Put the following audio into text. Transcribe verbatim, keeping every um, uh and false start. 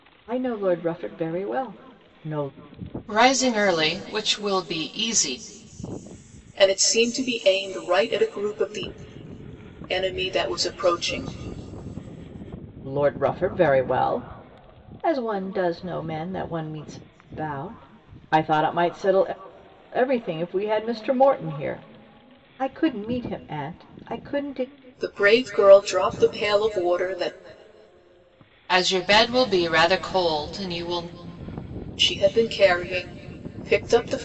I know Lord Rufford very well. No. Rising early, which will be easy. And it seemed to be aimed right at a group of the enemy that was approaching. Lord Rufford very well. As one does know men that one meets about. I thought it might settle everything if we had Mister Morton here. I couldn't meet him, Aunt. I couldn't. The brave girl dropped the pail of water that... As your bed will be rather cold, and you will... She had been carrying, picked up the